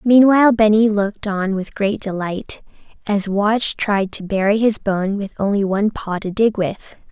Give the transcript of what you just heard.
Meanwhile, Benny looked on with great delight, as Watch tried to bury his bone with only one paw to dig with.